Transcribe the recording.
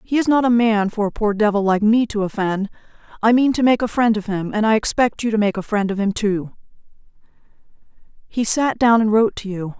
He is not a man for a poor devil like me to offend. I mean to make a friend of him, and I expect you to make a friend of him too. He sat down and wrote to you.